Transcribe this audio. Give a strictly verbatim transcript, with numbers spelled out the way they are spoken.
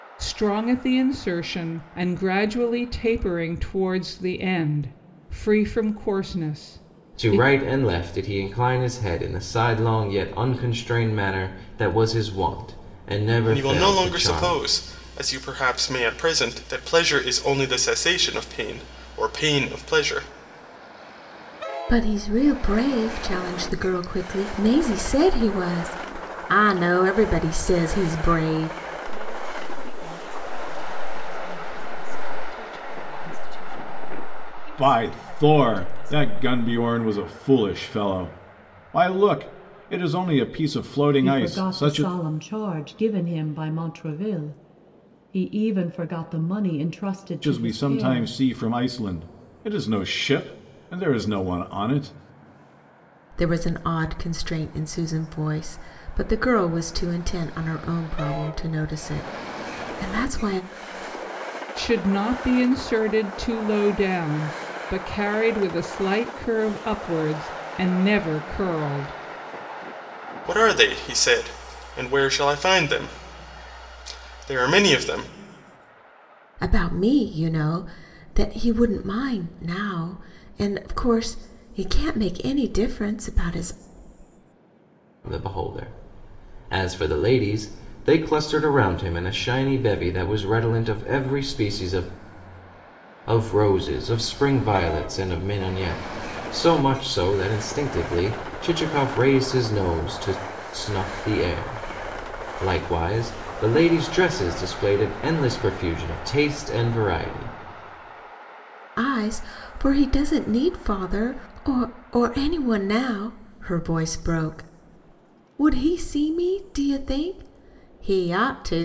strong at the insertion and gradually tapering towards the end, free from coarseness. To right and left did he incline his head in a sidelong yet unconstrained manner that was his wont, and never failed to charm. You will no longer suppose, as you perhaps may at present, that pleasure is only the cessation of pain, or pain of pleasure. But he's real brave, challenged the girl quickly. Maisie said he was. I know, everybody says he's brave. By Thor, that Gunnbjorn was a foolish fellow. Why, look, it is only a piece of floating he ice. He forgot such the a... solemn charge given him by Montraville. He even forgot the money entrusted to his care. As we sometimes see from Iceland. It is no ship, and there is no one on it. There was an odd constraint in Susan's voice, but the girl was too intent on her own problem to notice it. And that's why... should not be inserted too low down, but carried with a slight curve upwards and never curled. What are they, he said, and where shall I find them? There are many of them. About me, you know, that he wouldn't mind now, and of course, it can't make any difference about his... the beholder. As for the ladies, they clustered around him in a shiny bevy that was redolent of every species of of roses, of spring violets, and of mignonette, so much so that instinctively Chichikov raised his nose to snuff the air. Likewise, the ladies' dresses displayed an endless profusion of taste and variety. Eyes, for he doesn't need father, or or anyone now. Her voice broke. Would he see me, do you think? He ought to.